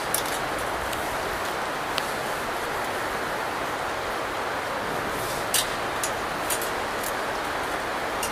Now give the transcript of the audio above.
(no speech)